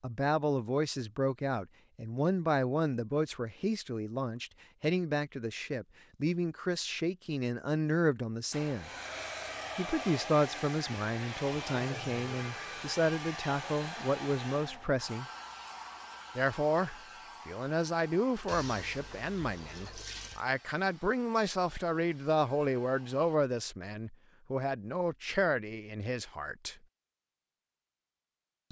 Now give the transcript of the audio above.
A babble of voices broke out, and one by one the boats were hastily launched, heading back to the ship, leaving Chris shaking and unnerved on the sand. He put these thoughts from his mind until the time came and decided to tackle what was most pressing. Therefore, feeling as I do for my ship and my men, I cannot bring myself to read the holy words over this man who had no charity in his heart.